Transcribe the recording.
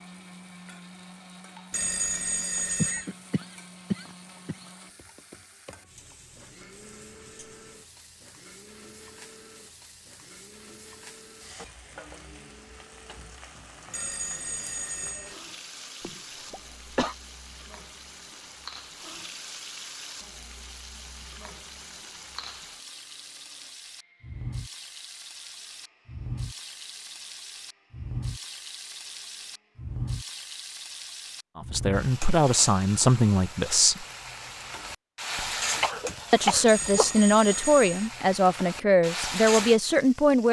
There and put out a sign, something like this. Such a surface in an auditorium, as often occurs, there will be a certain point where